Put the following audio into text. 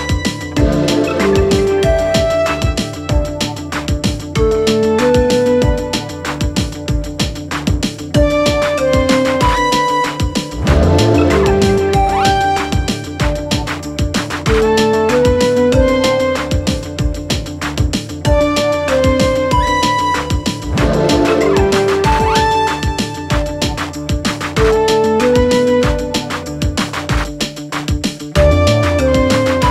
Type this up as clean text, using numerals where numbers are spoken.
(no speech)